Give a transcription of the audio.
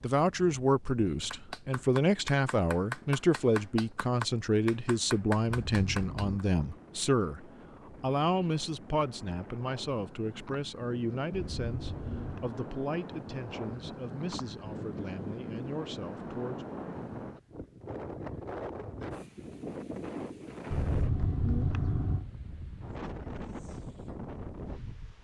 The vouchers were produced, and for the next half hour Mr. Fledgeby concentrated his sublime attention on them. "Sir, allow Mrs. Podsnap and myself to express our united sense of the polite attentions of Mrs. Alfred Lamley and yourself towards..."